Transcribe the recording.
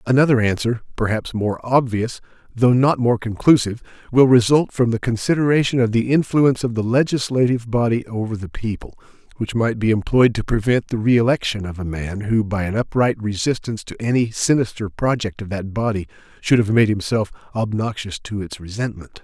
Another answer, perhaps more obvious, though not more conclusive, will result from the consideration of the influence of the legislative body over the people, which might be employed to prevent the re-election of a man who, by an upright resistance to any sinister project of that body, should have made himself obnoxious to its resentment.